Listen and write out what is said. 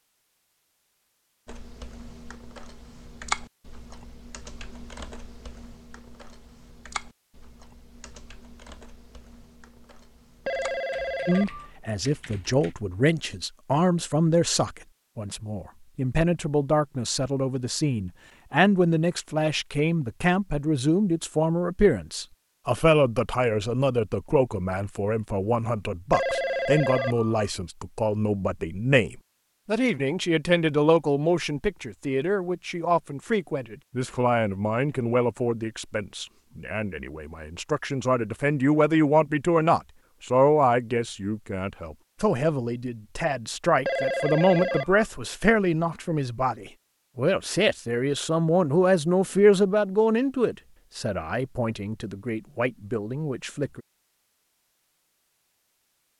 As if the jolt would wrench his arms from their socket once more. Impenetrable darkness settled over the scene, and when the next flash came, the camp had resumed its former appearance. "A fellow that hires another to croak a man for him for $100 ain't got no license to call nobody name." That evening she attended a local motion picture theater, which she often frequented. "This client of mine can well afford the expense. And anyway, my instructions are to defend you whether you want me to or not. So I guess you can't help." So heavily did Tad strike that for the moment the breath was fairly knocked from his body. "Well, Seth, there is someone who has no fears about going into it," said I, pointing to the great white building which flickered